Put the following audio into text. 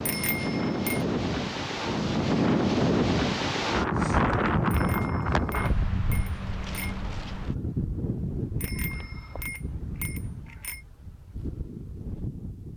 (no speech)